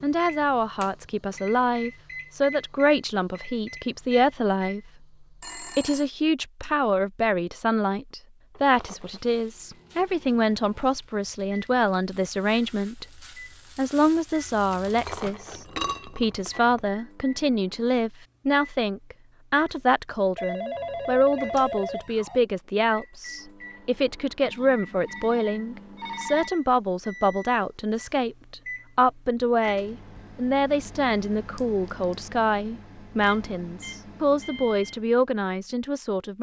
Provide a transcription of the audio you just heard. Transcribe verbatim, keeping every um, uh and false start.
And as our hearts keep us alive, so that great lump of heat keeps the earth alive. It is a huge power of buried sunlight. That is what it is. Everything went on prosperously and well under this arrangement, as long as the Tsar Alexis, Peter's father, continued to live. Now think, out of that cauldron, where all the bubbles would be as big as the Alps, if it could get room for its boiling, certain bubbles have bubbled out and escaped, up and away, and there they stand in the cool, cold sky, mountains. Cause the boys to be organized into a sort of